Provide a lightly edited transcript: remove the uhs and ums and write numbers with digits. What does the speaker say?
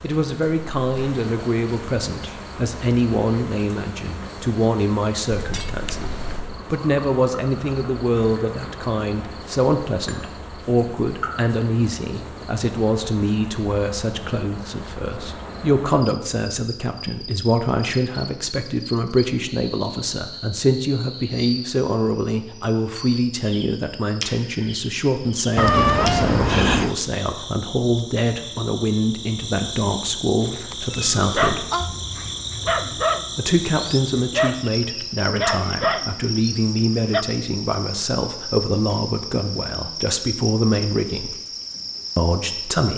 It was a very kind and agreeable present, as anyone may imagine, to one in my circumstances. But never was anything in the world of that kind so unpleasant, awkward and uneasy as it was to me to wear such clothes at first. "Your conduct, sir," said the captain, "is what I should have expected from a British naval officer, and since you have behaved so honourably, I will freely tell you that my intention is to shorten sail to topsail, full sail, and haul dead on a wind into that dark squall to the southward." The two captains and the chief mate now retired, after leaving me meditating by myself over the larboard gunwale, just before the main rigging. Large tummy.